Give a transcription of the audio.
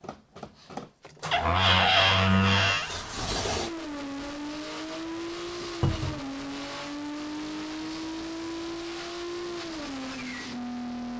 (no speech)